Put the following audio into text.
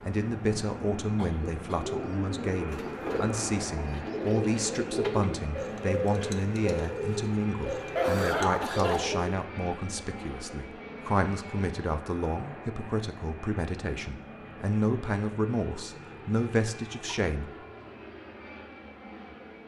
and in the bitter autumn wind they flutter almost gaily, unceasingly. All these strips of bunting, they wanton in the air, intermingle, and their bright colours shine out more conspicuously. Crimes committed after long, hypocritical premeditation, and no pang of remorse, no vestige of shame,